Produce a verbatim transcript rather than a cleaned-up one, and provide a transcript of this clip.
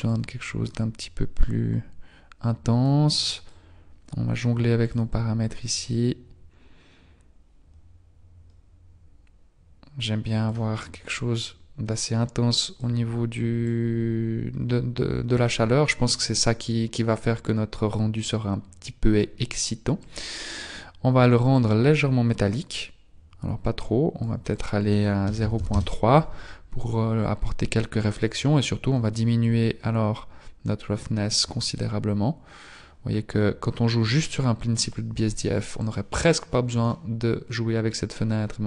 besoin de quelque chose d'un petit peu plus intense. On va jongler avec nos paramètres ici. J'aime bien avoir quelque chose d'assez intense au niveau du, de, de, de la chaleur. Je pense que c'est ça qui, qui va faire que notre rendu sera un petit peu excitant. On va le rendre légèrement métallique. Alors pas trop, on va peut-être aller à zéro point trois pour euh, apporter quelques réflexions et surtout on va diminuer alors notre roughness considérablement. Vous voyez que quand on joue juste sur un principle de B S D F, on n'aurait presque pas besoin de jouer avec cette fenêtre.